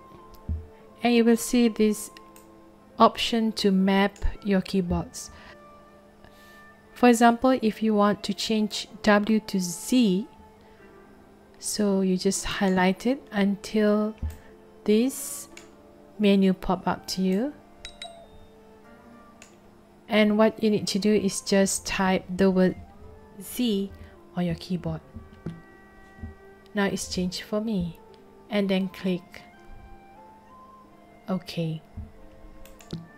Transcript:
and you will see this option to map your keyboards. For example, if you want to change W to Z, so you just highlight it until this menu pop up to you, and what you need to do is just type the word Z on your keyboard. Now it's changed for me, and then click OK.